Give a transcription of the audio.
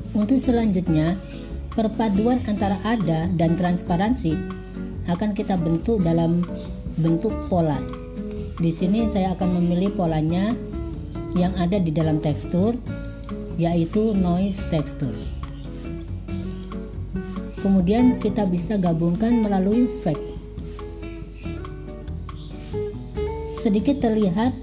Untuk selanjutnya, perpaduan antara ada dan transparansi akan kita bentuk dalam bentuk pola. Di sini saya akan memilih polanya yang ada di dalam tekstur, yaitu noise texture. Kemudian kita bisa gabungkan melalui fade. Sedikit terlihat